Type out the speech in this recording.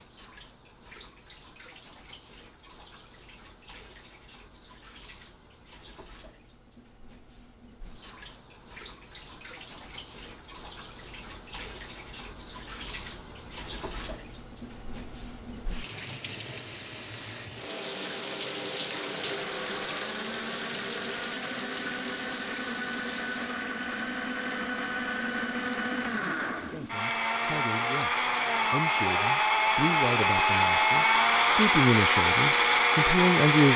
Titled What? Unshaven, 3 right about the nostrils, drooping in the shoulders, and peering under his